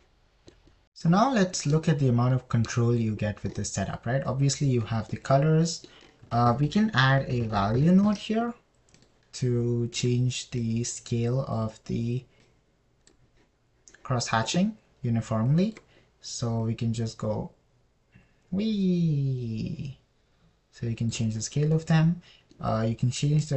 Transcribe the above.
So now let's look at the amount of control you get with this setup, right? Obviously you have the colors. We can add a value node here to change the scale of the cross-hatching uniformly. So we can just go wee. So you can change the scale of them. You can change the